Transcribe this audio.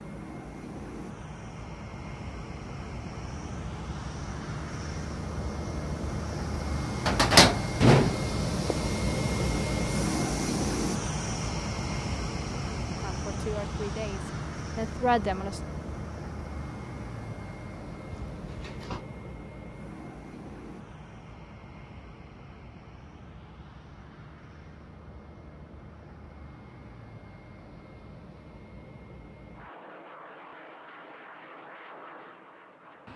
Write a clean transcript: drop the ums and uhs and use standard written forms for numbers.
For 2 or 3 days. The thread demolition.